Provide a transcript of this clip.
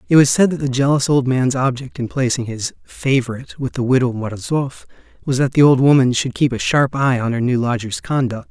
It was said that the jealous old man's object in placing his favorite with the widow Morozov was that the old woman should keep a sharp eye on her new lodger's conduct.